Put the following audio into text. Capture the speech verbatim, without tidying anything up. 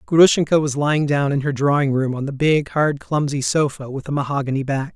Grushenka was lying down in her drawing room on the big, hard, clumsy sofa with a mahogany back.